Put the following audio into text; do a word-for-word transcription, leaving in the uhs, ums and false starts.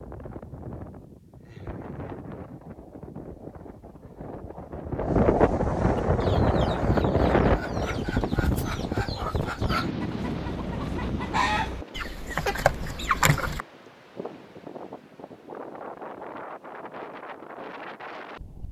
(no speech)